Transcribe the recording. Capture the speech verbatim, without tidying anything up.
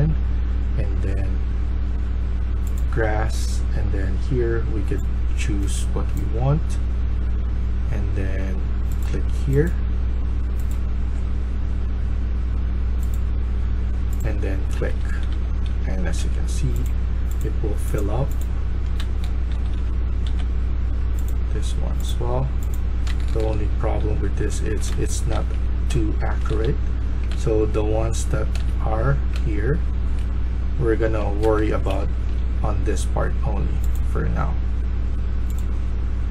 and then grass, and then here we could choose what we want, and then click here, and then click, and as you can see, it will fill up this one as well. The only problem with this is it's not too accurate, so the ones that are here we're gonna worry about on this part only for now.